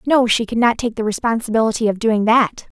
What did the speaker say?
No, she could not take the responsibility of doing that.